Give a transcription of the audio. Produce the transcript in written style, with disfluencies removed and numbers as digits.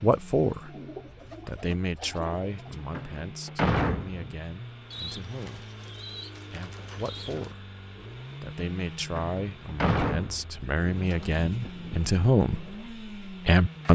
What for? That they may try month hence to bring me again, and to whom? And what for? That they may try a month hence to marry me again, and to whom? And